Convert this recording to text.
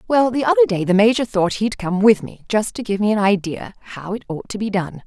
Well, the other day the Major thought he'd come with me, just to give me an idea how it ought to be done.